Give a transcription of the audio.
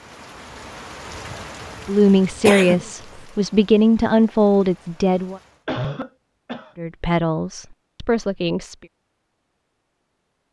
looming Sirius, was beginning to unfold its dead petals. First looking spirit.